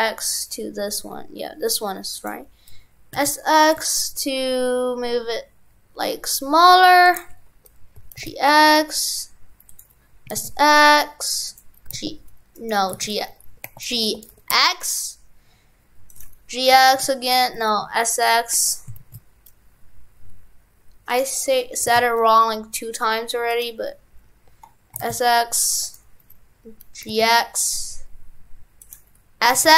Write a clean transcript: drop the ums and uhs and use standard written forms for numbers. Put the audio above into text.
X to this one. Yeah, this one is right. SX to move it like smaller. GX. SX. GX. GX again. No, SX. I said it wrong like 2 times already, but SX. GX. SX.